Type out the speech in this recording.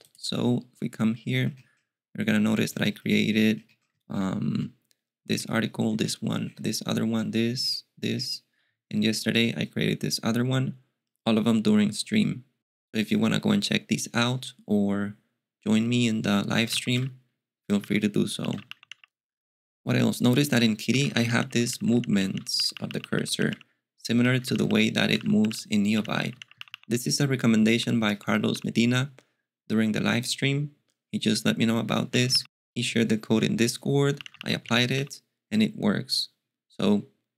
So if we come here, we're going to notice that I created this article, this one, this other one, this, and yesterday I created this other one, all of them during stream. So if you want to go and check these out or join me in the live stream, feel free to do so. What else? Notice that in Kitty, I have this movements of the cursor, similar to the way that it moves in Neovite. This is a recommendation by Carlos Medina during the live stream. He just let me know about this. He shared the code in Discord. I applied it and it works. So